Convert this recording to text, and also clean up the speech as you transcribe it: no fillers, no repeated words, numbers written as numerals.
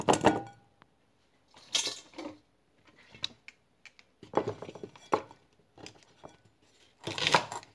(no speech)